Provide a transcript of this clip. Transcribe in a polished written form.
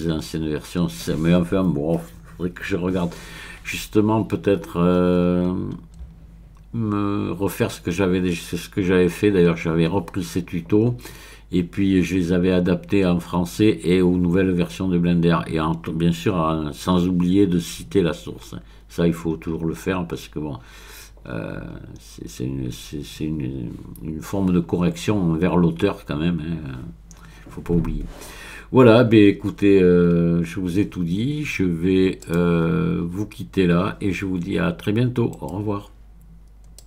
Les anciennes versions, mais enfin bon, faudrait que je regarde. Justement, peut-être me refaire ce que j'avais fait. D'ailleurs, j'avais repris ces tutos et puis je les avais adaptés en français et aux nouvelles versions de Blender. Et bien sûr, sans oublier de citer la source. Ça, il faut toujours le faire parce que bon, c'est une forme de correction vers l'auteur quand même. Il faut pas oublier. Voilà, ben écoutez, je vous ai tout dit. Je vais vous quitter là et je vous dis à très bientôt. Au revoir.